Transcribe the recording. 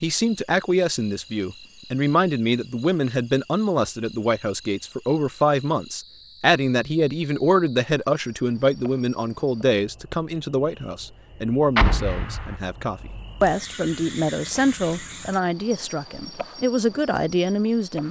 He seemed to acquiesce in this view, and reminded me that the women had been unmolested at the White House gates for over 5 months, adding that he had even ordered the head usher to invite the women on cold days to come into the White House and warm themselves and have coffee. West from Deep Meadows Central, an idea struck him. It was a good idea and amused him.